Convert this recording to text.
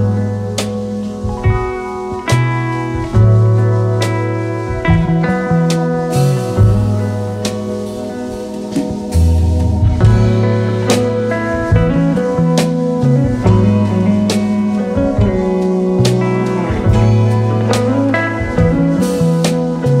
(no speech)